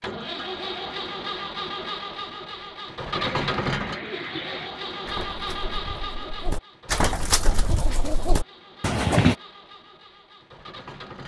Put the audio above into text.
(no speech)